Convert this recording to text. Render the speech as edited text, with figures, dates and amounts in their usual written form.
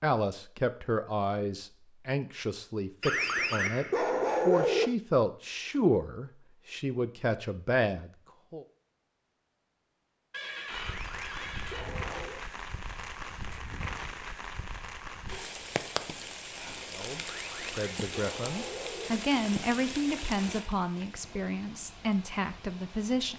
Alice kept her eyes anxiously fixed on it, for she felt sure she would catch a bad cold. Said the Gryphon. Again, everything depends upon the experience and tact of the physician.